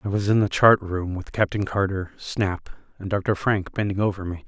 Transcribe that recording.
I was in the chart room with Captain Carter, Snap, and Dr. Frank bending over me.